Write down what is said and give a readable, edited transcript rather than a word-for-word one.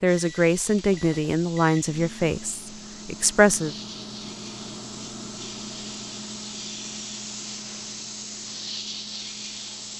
There is a grace and dignity in the lines of your face, expressive.